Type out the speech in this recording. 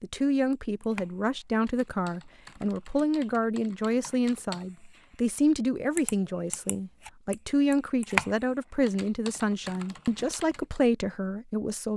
The two young people had rushed down to the car and were pulling their guardian joyously inside. They seemed to do everything joyously, like two young creatures let out of prison into the sunshine. And just like a play to her, it was so